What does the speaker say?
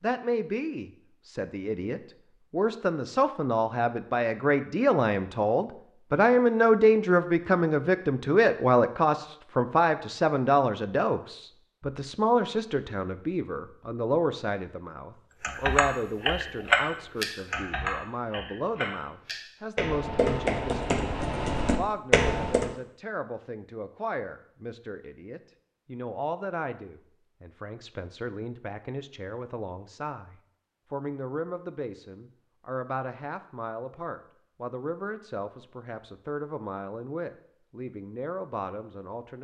"That may be," said the Idiot. "Worse than the sulfonal habit by a great deal, I am told. But I am in no danger of becoming a victim to it while it costs from $5 to $7 a dose." But the smaller sister town of Beaver, on the lower side of the mouth, or rather the western outskirts of Beaver, a mile below the mouth, has the most ancient history. Wagner is a terrible thing to acquire, Mr. Idiot. You know all that I do. And Frank Spencer leaned back in his chair with a long sigh. Forming the rim of the basin are about a half-mile apart, while the river itself is perhaps a third of a mile in width, leaving narrow bottoms on alternate